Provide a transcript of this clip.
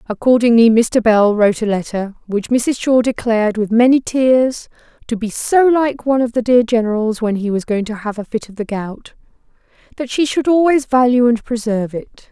Accordingly, Mr. Bell wrote a letter, which Mrs. Shaw declared with many tears to be so like one of the dear generals when he was going to have a fit of the gout, that she should always value and preserve it.